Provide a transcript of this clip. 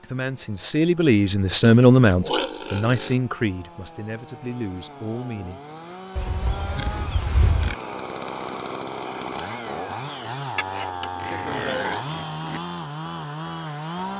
If a man sincerely believes in the Sermon on the Mount, the Nicene Creed must inevitably lose all meaning.